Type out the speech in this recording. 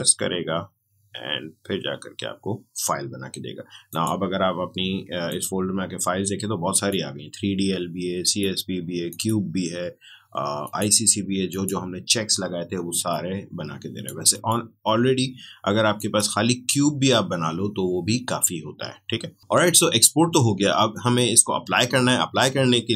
Press करेगा and फिर जाकर के आपको फाइल बना के देगा ना। अब अगर आप अपनी इस फोल्डर में आके फाइल्स देखें तो बहुत सारी आ गई, 3DL भी है, CSV भी है, क्यूब भी है, ICC भी है, जो हमने चेक्स लगाए थे वो सारे बना के दे रहे हैं। वैसे ऑलरेडी अगर आपके पास खाली क्यूब भी आप बना लो तो वो भी काफ़ी होता है, ठीक है। ऑलराइट, सो एक्सपोर्ट तो हो गया, अब हमें इसको अप्लाई करना है। अप्लाई करने के